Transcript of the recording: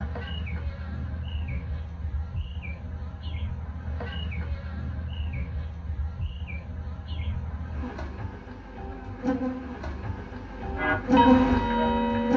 (no speech)